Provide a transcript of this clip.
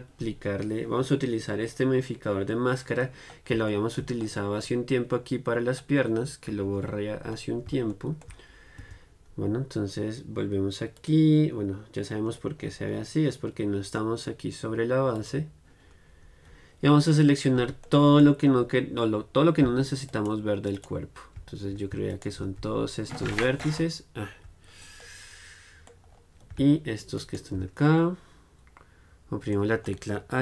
aplicarle, vamos a utilizar este modificador de máscara que lo habíamos utilizado hace un tiempo aquí para las piernas, que lo borré hace un tiempo. Bueno, entonces volvemos aquí. Bueno, ya sabemos por qué se ve así, es porque no estamos aquí sobre la base. Y vamos a seleccionar todo lo que no necesitamos ver del cuerpo. Entonces yo creía que son todos estos vértices. Y estos que están acá. Oprimimos la tecla